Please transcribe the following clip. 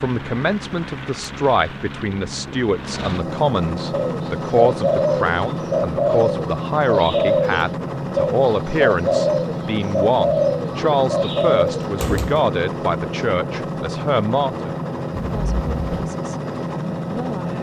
From the commencement of the strife between the Stuarts and the Commons, the cause of the Crown and the cause of the hierarchy had, to all appearance, been one. Charles I was regarded by the Church as her martyr.